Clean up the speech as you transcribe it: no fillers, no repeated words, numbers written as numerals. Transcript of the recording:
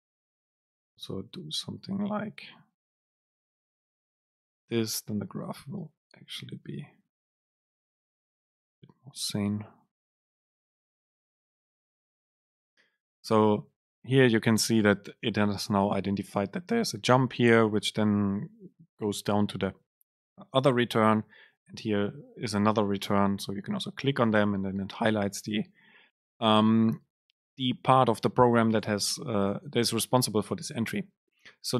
So do something like this, then the graph will actually be a bit more sane. So here you can see that it has now identified that there's a jump here, which then goes down to the other return. And here is another return. So you can also click on them, and then it highlights the part of the program that is responsible for this entry. So